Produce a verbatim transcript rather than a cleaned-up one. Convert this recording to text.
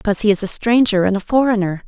'cause he is a stranger and a foreigner.